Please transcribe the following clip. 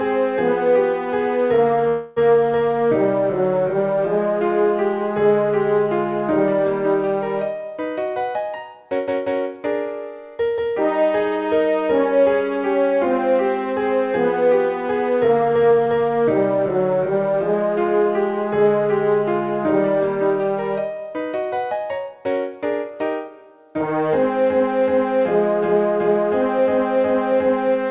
(no speech)